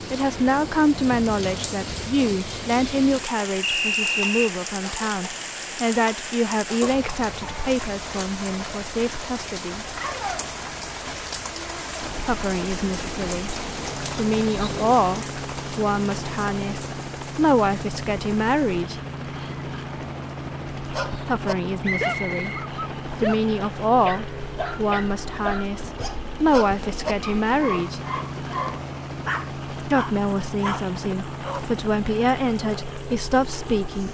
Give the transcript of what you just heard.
It has now come to my knowledge that you lent him your carriage for his removal from town, and that you have even accepted papers from him for safe custody. Suffering is necessary. The meaning of all one must harness. My wife is getting married. Suffering is necessary. The meaning of all one must harness. My wife is getting married. The shopman was saying something, but when Pierre entered, he stopped speaking